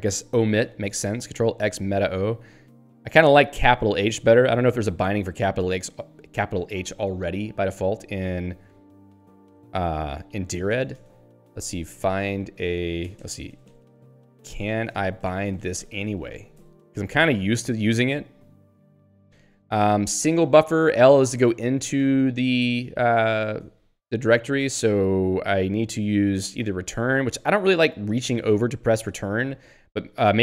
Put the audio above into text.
I guess omit makes sense. Control X meta O. I kind of like capital H better. I don't know if there's a binding for capital H already by default in DRED. Let's see, let's see. Can I bind this anyway? Because I'm kind of used to using it. Single buffer, L is to go into the directory, so I need to use either return, which I don't really like reaching over to press return, but maybe